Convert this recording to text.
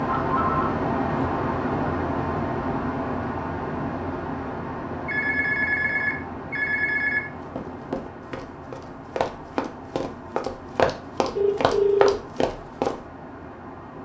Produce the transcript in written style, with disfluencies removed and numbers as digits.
(no speech)